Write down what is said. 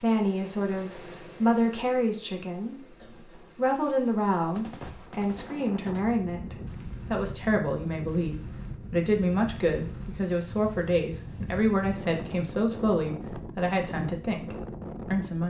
Fanny, a sort of Mother Carey's chicken, revelled in the row and screamed her merriment. That was terrible, you may believe, but it did me much good, because I was sore for days, and every word I said came so slowly that I had time to think. Earn some money.